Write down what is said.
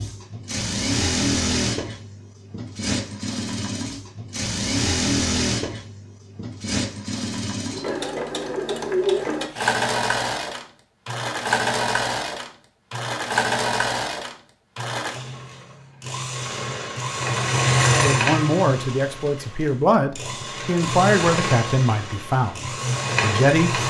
More to the exploits of Peter Blood, he inquired where the captain might be found. The jetty